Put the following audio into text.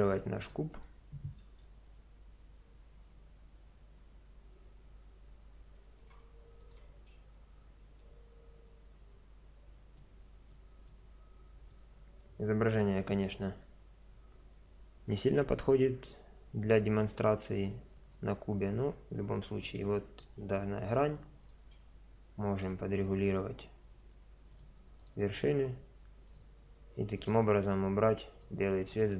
Открывать наш куб. Изображение, конечно, не сильно подходит для демонстрации на кубе, но в любом случае вот данная грань. Можем подрегулировать вершины и таким образом убрать белый цвет